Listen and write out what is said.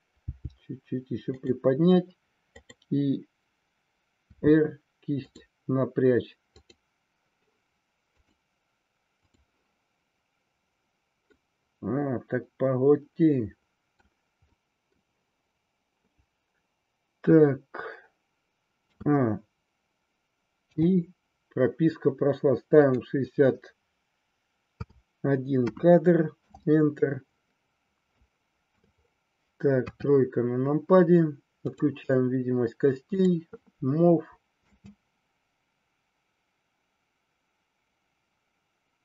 Чуть-чуть еще приподнять и R кисть напрячь. Так погодьте. Так. И прописка прошла. Ставим 61 кадр. Enter. Так, тройка на нампаде. Отключаем видимость костей. Move.